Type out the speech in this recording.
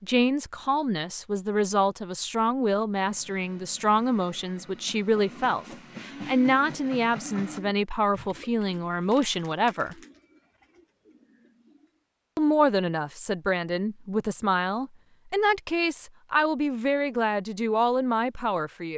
Jane's calmness was the result of a strong will mastering the strong emotions which she really felt, and not in the absence of any powerful feeling or emotion whatever. "More than enough," said Brandon, with a smile. "In that case, I will be very glad to do all in my power for you."